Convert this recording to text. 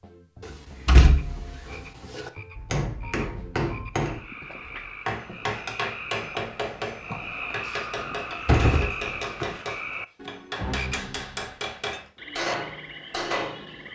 (no speech)